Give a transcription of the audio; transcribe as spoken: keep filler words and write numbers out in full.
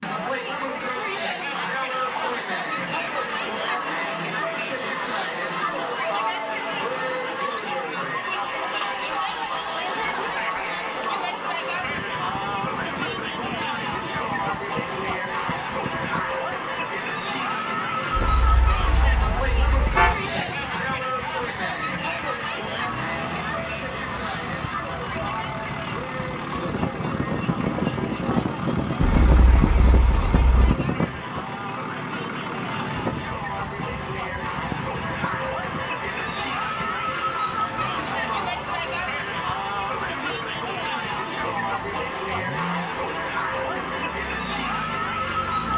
(no speech)